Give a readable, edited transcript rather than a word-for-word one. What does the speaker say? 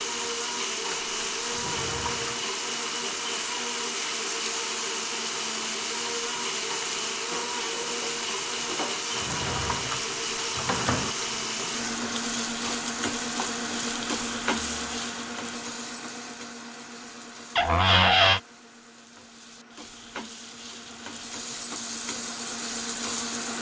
(no speech)